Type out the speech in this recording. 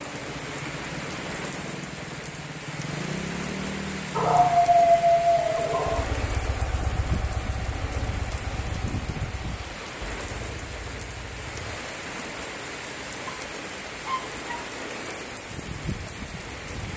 (no speech)